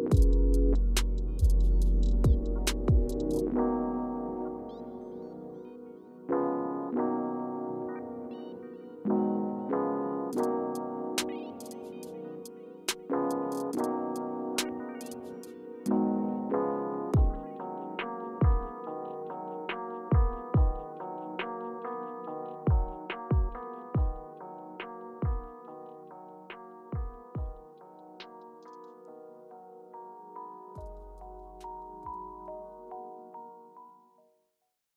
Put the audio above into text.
(no speech)